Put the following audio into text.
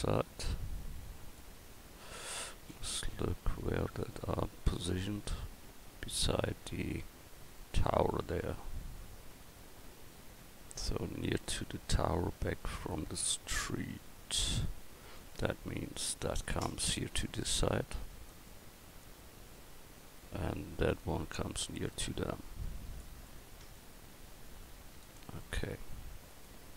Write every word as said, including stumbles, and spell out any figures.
side. Let's look where that are positioned beside the tower there. So near to the tower, back from the street. That means that comes here to this side, and that one comes near to them. Okay.